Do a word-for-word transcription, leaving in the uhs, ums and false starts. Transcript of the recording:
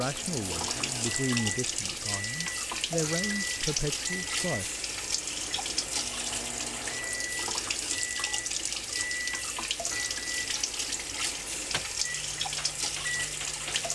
rational one between the distant times, there reigns perpetual strife.